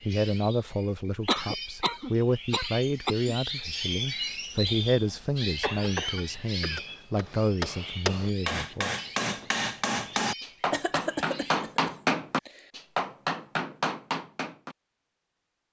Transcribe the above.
He had another full of little cups, wherewith he played very artificially, for he had his fingers made to his hand, like those of Minerva.